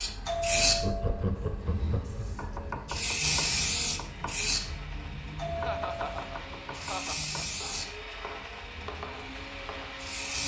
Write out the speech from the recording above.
(no speech)